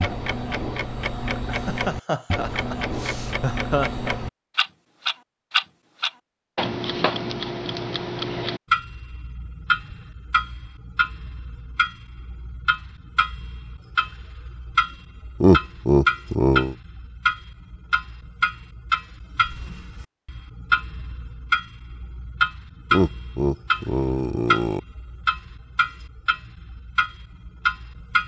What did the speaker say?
(no speech)